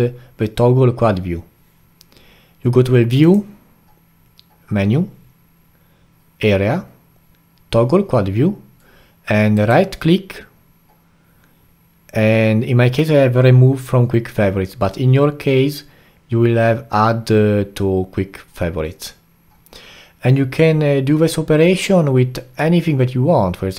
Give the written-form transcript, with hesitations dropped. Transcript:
poi toggle quad view. You go to a view menu, area, toggle quad view, and right click, and in my case I have remove from quick favorites, but in your case you will have add to quick favorites. And you can do this operation with anything that you want. For